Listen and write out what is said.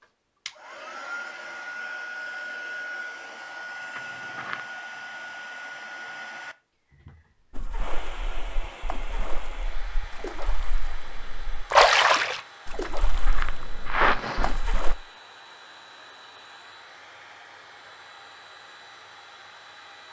(no speech)